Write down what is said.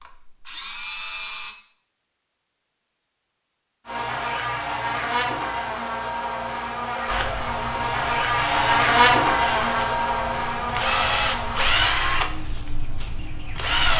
(no speech)